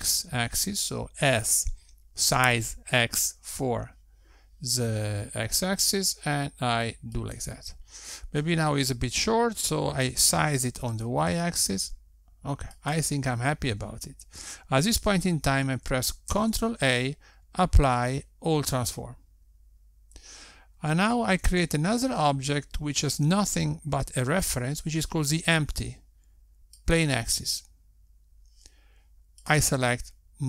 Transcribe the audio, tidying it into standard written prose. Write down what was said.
x-axis, so S size x for the x-axis, and I do like that. Maybe now it's a bit short, so I size it on the y-axis. Okay, I think I'm happy about it. At this point in time, I press Ctrl A, apply all transform. And now I create another object which has nothing but a reference, which is called the empty plane axis. I select